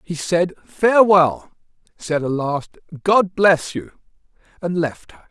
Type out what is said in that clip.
He said farewell, said a last "God bless you," and left her.